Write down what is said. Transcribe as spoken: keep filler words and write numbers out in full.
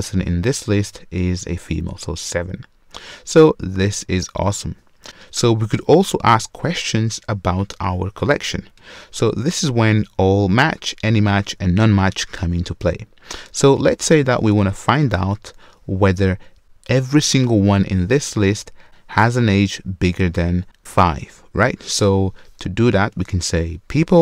person in this list is a female, so seven. So this is awesome. So we could also ask questions about our collection. So this is when all match, any match, and non-match come into play. So let's say that we want to find out whether every single one in this list has an age bigger than five, right? So to do that, we can say people